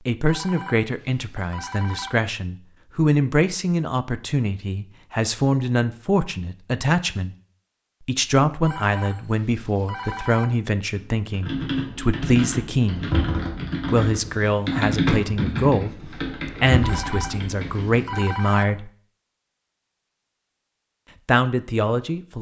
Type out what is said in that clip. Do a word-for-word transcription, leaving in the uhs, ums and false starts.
A person of greater enterprise than discretion, who in embracing an opportunity has formed an unfortunate attachment. Each dropped one eyelid when before the throne he ventured thinking 'twould please the king. Well, his grill has a plating of gold, and his twistings are greatly admired. Founded theology,